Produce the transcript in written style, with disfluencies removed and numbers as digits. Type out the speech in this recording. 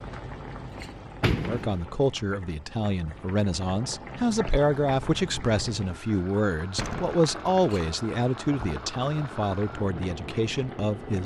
Work on the culture of the Italian Renaissance has a paragraph which expresses in a few words what was always the attitude of the Italian father toward the education of his